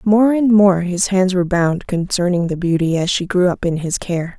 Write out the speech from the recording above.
More and more his hands were bound concerning the beauty as she grew up in his care.